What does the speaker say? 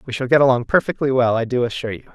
We shall get along perfectly well, I do assure you.